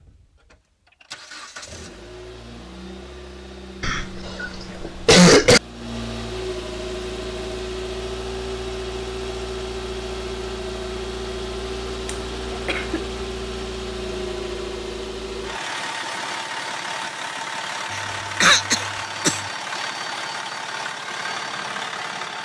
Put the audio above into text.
(no speech)